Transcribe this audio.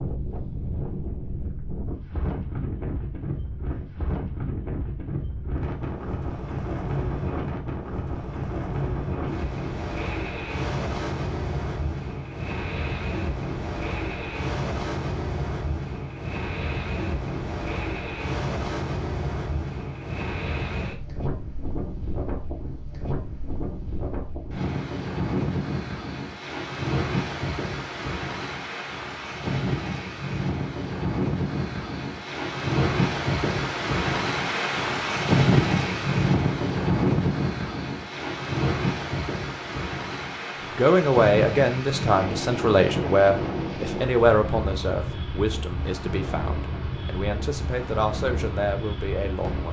Going away again, this time to Central Asia, where, if anywhere upon this earth, wisdom is to be found, and we anticipate that our sojourn there will be a long one.